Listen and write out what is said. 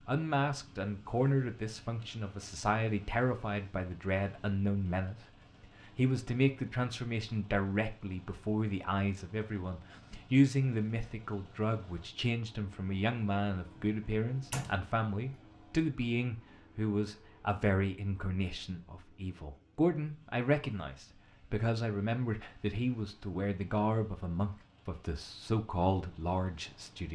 unmasked and cornered a dysfunction of a society terrified by the dread unknown menace. He was to make the transformation directly before the eyes of everyone, using the mythical drug which changed him from a young man of good appearance and family to the being who was a very incarnation of evil. Gordon I recognized, because I remembered that he was to wear the garb of a monk of the so-called large studio.